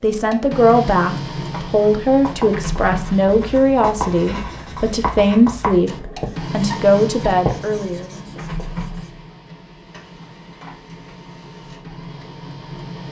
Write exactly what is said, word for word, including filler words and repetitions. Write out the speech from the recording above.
They sent the girl back, told her to express no curiosity, but to feign sleep, and to go to bed earlier than usual.